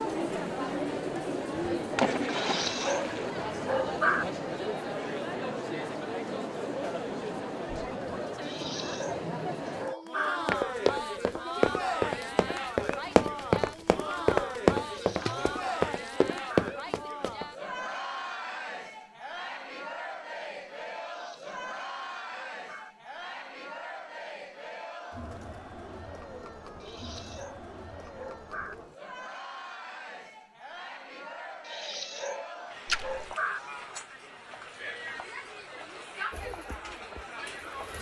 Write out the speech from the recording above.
(no speech)